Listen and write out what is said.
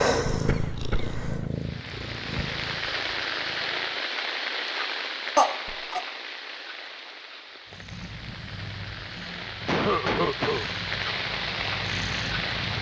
(no speech)